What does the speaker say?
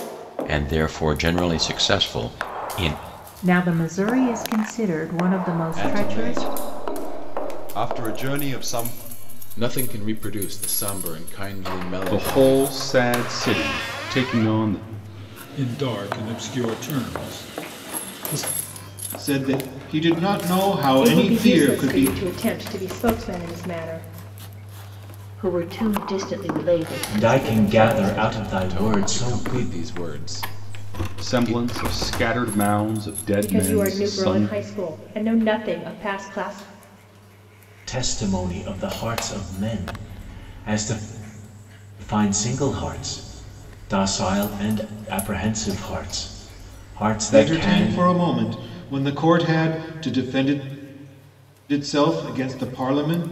and therefore generally successful in. Now the Missouri is considered one of the most treacherous. After a journey of some, nothing can reproduce the somber and kindly melody. The whole sad city taking on in dark and obscure terms. Said that he did not know how any fear could be to attempt to be spokesman in this matter, who were too distantly related. And I can gather out of thy words so good these words. Semblance of scattered mounds of dead men. Because you are a new girl in high school and know nothing of past class. Testimony of the hearts of men, as to find single hearts, docile and apprehensive hearts, hearts that can for a moment when the court had to defend itself against the Parliament